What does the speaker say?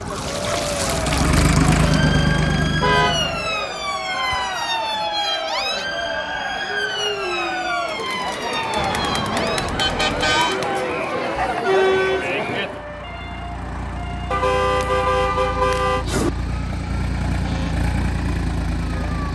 (no speech)